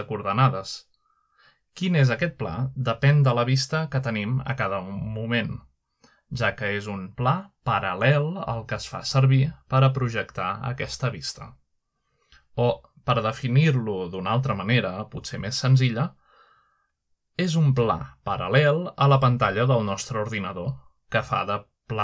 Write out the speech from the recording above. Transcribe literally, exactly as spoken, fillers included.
coordenades. Quin és aquest pla depèn de la vista que tenim a cada moment, ja que és un pla paral·lel al que es fa servir per a projectar aquesta vista. O, per definir-lo d'una altra manera, potser més senzilla, és un pla paral·lel a la pantalla del nostre ordinador, que fa de